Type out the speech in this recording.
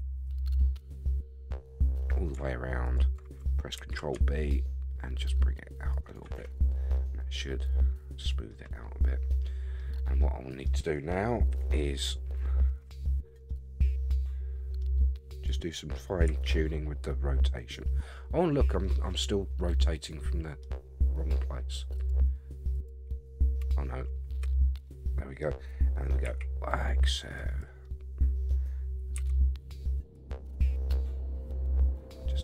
all the way around. Press Control B and just bring it out a little bit. That should smooth it out a bit. And what I'll need to do now is just do some fine tuning with the rotation. Oh look, I'm still rotating from the wrong place. Oh no, there we go. And then we go like so. Just